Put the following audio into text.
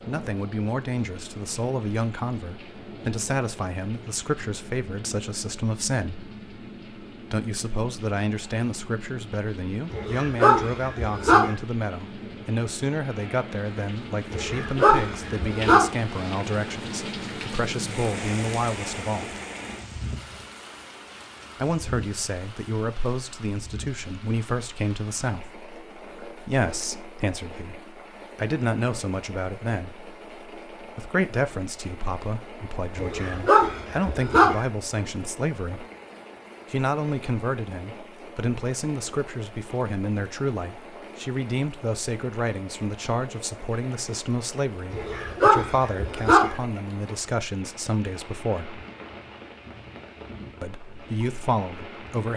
Nothing would be more dangerous to the soul of a young convert than to satisfy him that the Scriptures favored such a system of sin. Don't you suppose that I understand the Scriptures better than you? The young man drove out the oxen into the meadow, and no sooner had they got there than, like the sheep and the pigs, they began to scamper in all directions, the precious bull being the wildest of all. I once heard you say that you were opposed to the institution when you first came to the South. Yes, answered he. I did not know so much about it then. With great deference to you, Papa, replied Georgiana, I don't think that the Bible sanctioned slavery. She not only converted him, but in placing the Scriptures before him in their true light, she redeemed those sacred writings from the charge of supporting the system of slavery which her father had cast upon them in the discussions some days before. The youth followed, over